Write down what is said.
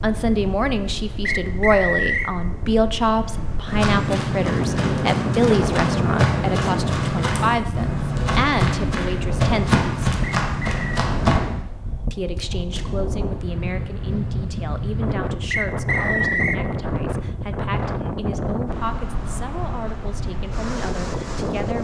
On Sunday morning, she feasted royally on veal chops and pineapple fritters at Billy's restaurant at a cost of 25 cents, and tipped the waitress 10 cents. He had exchanged clothing with the American in detail, even down to shirts, collars, and neckties, had packed in his own pockets several articles taken from the other, together